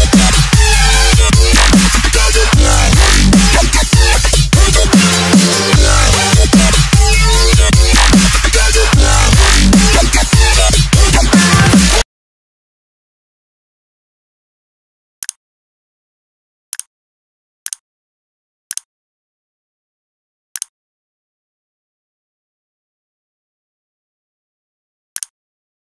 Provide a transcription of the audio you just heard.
(no speech)